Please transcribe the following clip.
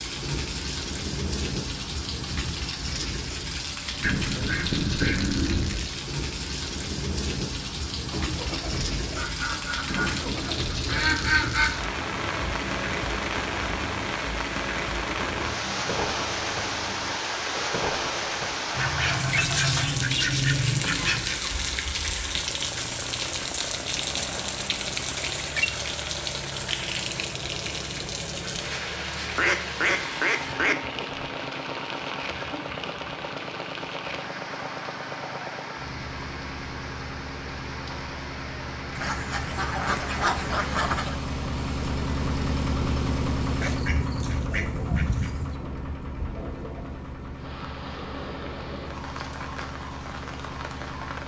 (no speech)